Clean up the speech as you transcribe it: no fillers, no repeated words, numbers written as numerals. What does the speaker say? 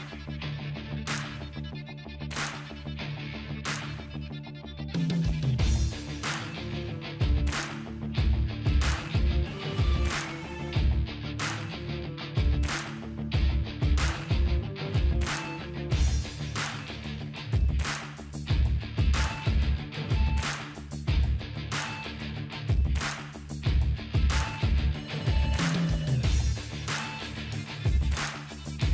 (no speech)